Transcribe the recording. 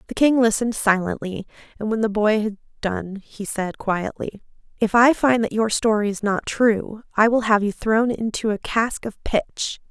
The king listened silently, and when the boy had done, he said quietly, "If I find that your story is not true, I will have you thrown into a cask of pitch.